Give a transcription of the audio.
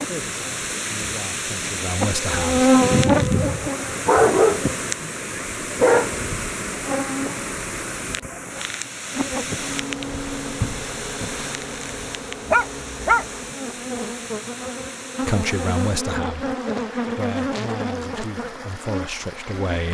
Around Westerhout. Country around Westerham, where miles of heath and forest stretched away